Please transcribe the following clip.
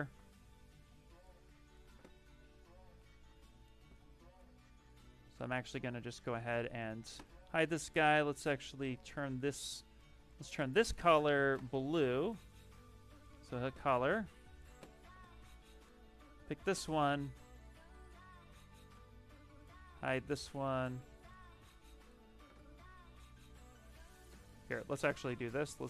So I'm actually going to just go ahead and hide this guy. Let's actually turn this. Let's turn this color blue. So a color. Pick this one. Hide this one. Here, let's actually do this.